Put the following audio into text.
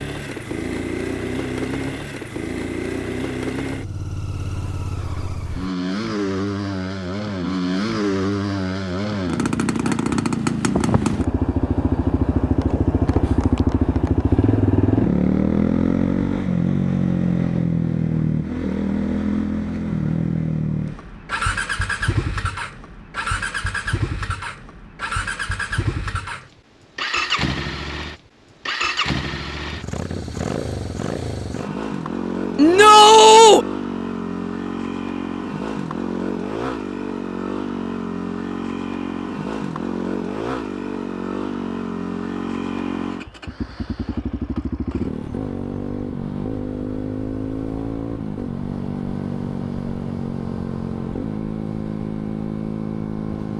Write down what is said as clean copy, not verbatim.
No!